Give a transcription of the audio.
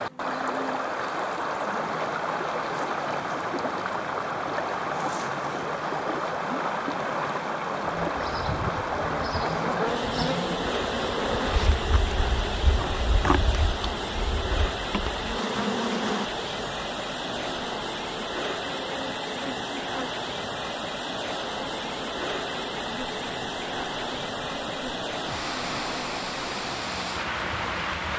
(no speech)